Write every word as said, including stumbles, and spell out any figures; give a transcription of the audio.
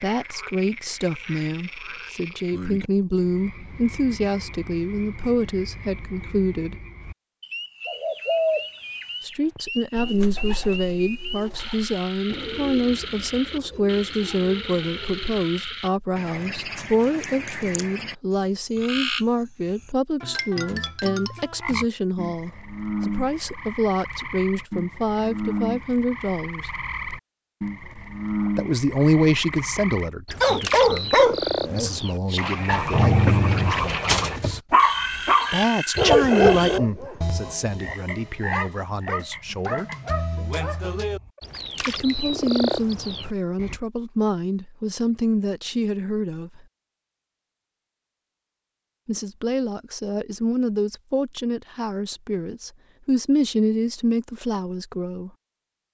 "That's great stuff, ma'am," said J. Pinkney Bloom enthusiastically when the poetess had concluded. Streets and avenues were surveyed, parks designed, corners of central squares reserved for the proposed opera house, board of trade, lyceum, market, public schools, and exposition hall. The price of lots ranged from five to five hundred dollars. That was the only way she could send a letter to Fredericksburg. Missus Maloney did not like being urged about hours. "That's Johnny writing," said Sandy Grundy, peering over Hondo's shoulder. The composing influence of prayer on a troubled mind was something that she had heard of. Missus Blaylock, sir, is one of those fortunate higher spirits whose mission it is to make the flowers grow.